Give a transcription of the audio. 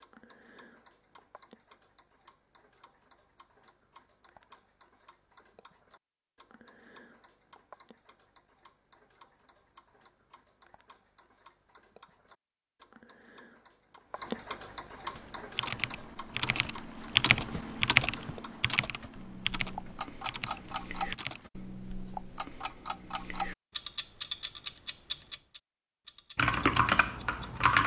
(no speech)